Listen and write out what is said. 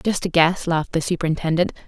"Just a guess," laughed the superintendent.